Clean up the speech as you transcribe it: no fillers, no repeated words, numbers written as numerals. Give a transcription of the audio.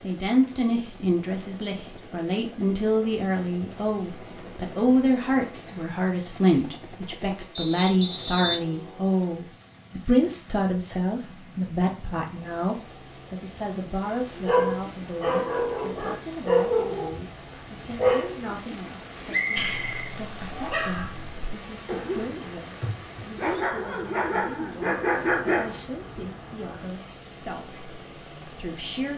They danced in dresses licht for late until the early, but their hearts were hard as flint, which vexed the laddies sorely, The prince thought himself in a bad plight now, as he felt the bar floating out of the water and tossing about in the waves. He can hear nothing else except that affection it is the great one. Why should the other self? Through sheer